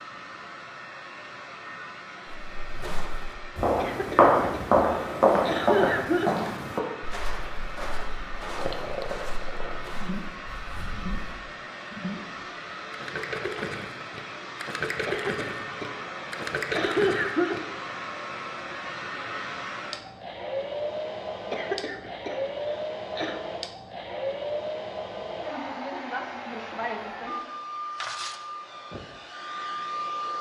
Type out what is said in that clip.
(no speech)